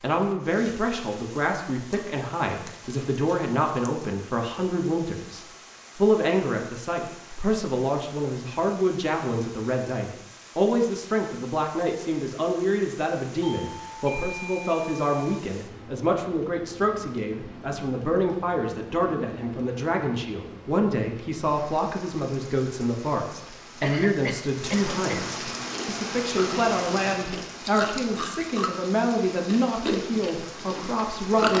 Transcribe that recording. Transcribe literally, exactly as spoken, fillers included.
and on the very threshold the grass grew thick and high, as if the door had not been opened for a hundred winters. Full of anger at the sight, Percival launched one of his hardwood javelins at the Red Knight. Always the strength of the Black Knight seemed as unwearied as that of a demon, while Percival felt his arm weaken, as much from the great strokes he gave as from the burning fires that darted at him from the dragon shield. One day he saw a flock of his mother's goats in the forest, and near them stood two hinds. Crucifixion fled our land. Our king sickened of a malady that naught could heal. Our crops rotted